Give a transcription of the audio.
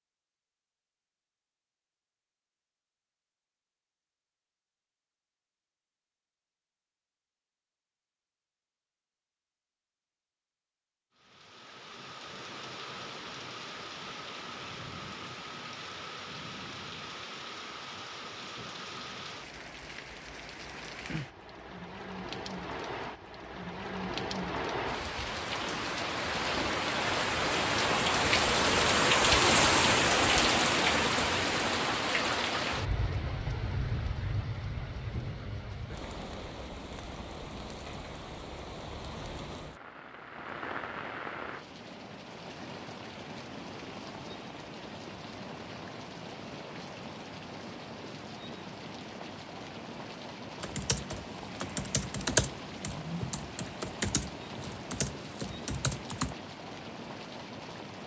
(no speech)